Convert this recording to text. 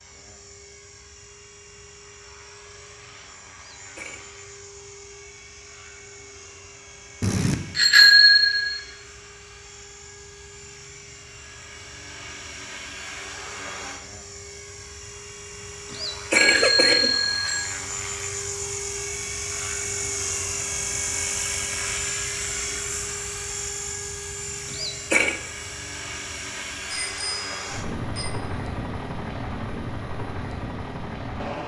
(no speech)